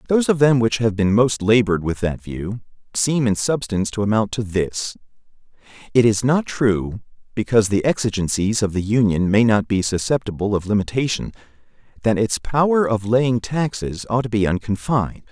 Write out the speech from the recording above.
Those of them which have been most labored with that view seem in substance to amount to this: it is not true, because the exigencies of the Union may not be susceptible of limitation, that its power of laying taxes ought to be unconfined.